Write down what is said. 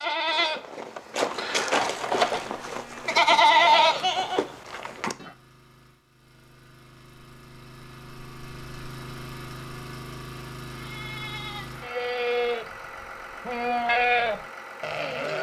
(no speech)